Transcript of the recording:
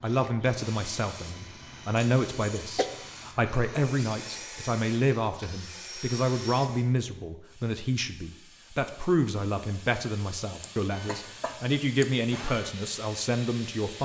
I love him better than myself, and I know it's by this. I pray every night that I may live after him, because I would rather be miserable than that he should be. That proves I love him better than myself, your letters, and if you give me any pertness, I'll send them to your